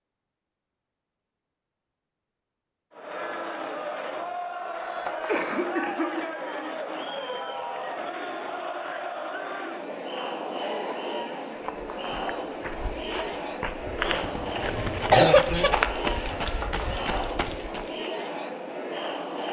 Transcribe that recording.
(no speech)